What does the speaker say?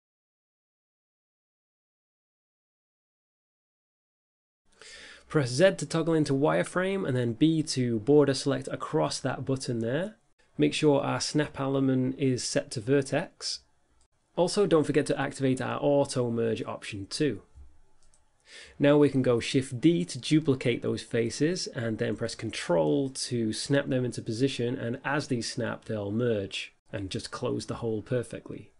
Press Z to toggle into wireframe and then B to border select across that button there. Make sure our snap element is set to vertex. Also, don't forget to activate our auto merge option too. Now we can go Shift D to duplicate those faces and then press Ctrl to snap them into position, and as these snap they'll merge and just close the hole perfectly.